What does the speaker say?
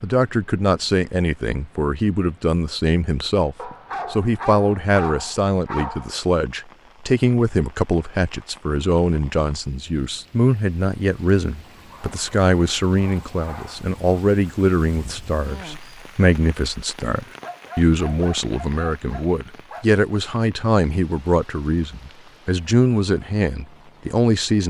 The doctor could not say anything, for he would have done the same himself, so he followed Hatteras silently to the sledge, taking with him a couple of hatchets for his own and Johnson's use. The moon had not yet risen, but the sky was serene and cloudless, and already glittering with stars. Magnificent stars. Use a morsel of American wood. Yet it was high time he were brought to reason. As June was at hand, the only season